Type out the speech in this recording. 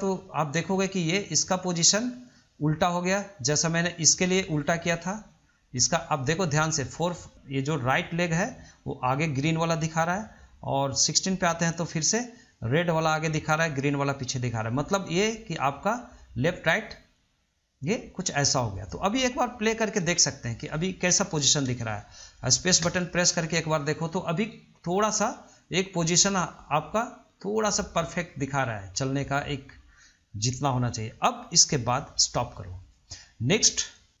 तो आप देखोगे कि ये इसका पोजीशन उल्टा हो गया, जैसा मैंने इसके लिए उल्टा किया था। इसका अब देखो ध्यान से, 4 ये जो राइट लेग है वो आगे ग्रीन वाला दिखा रहा है, और 16 पे आते हैं तो फिर से रेड वाला आगे दिखा रहा है, ग्रीन वाला पीछे दिखा रहा है। मतलब ये कि आपका लेफ्ट राइट ये कुछ ऐसा हो गया। तो अभी एक बार प्ले करके देख सकते हैं कि अभी कैसा पोजीशन दिख रहा है। स्पेस बटन प्रेस करके एक बार देखो तो अभी थोड़ा सा एक पोजीशन आपका थोड़ा सा परफेक्ट दिखा रहा है, चलने का एक जितना होना चाहिए। अब इसके बाद स्टॉप करो। नेक्स्ट